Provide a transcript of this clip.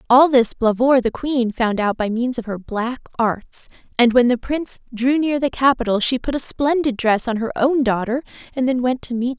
All this Blauvor the queen found out by means of her black arts, and when the prince drew near the capital, she put a splendid dress on her own daughter and then went to meet